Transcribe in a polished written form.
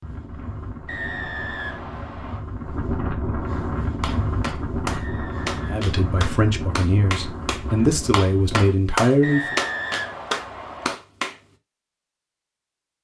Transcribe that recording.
Inhabited by French buccaneers, and this delay was made entirely